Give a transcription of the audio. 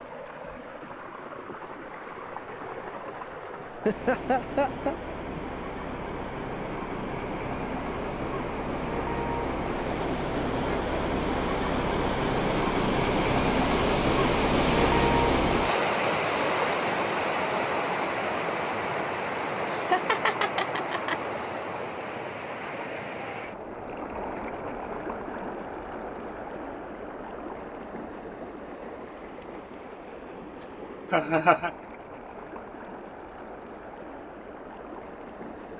(no speech)